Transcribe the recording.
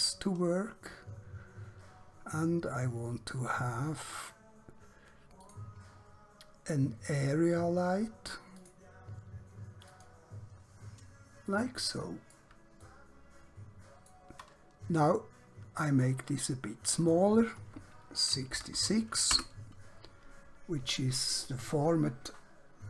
to work, and I want to have an area light like so. Now I make this a bit smaller, 66, which is the format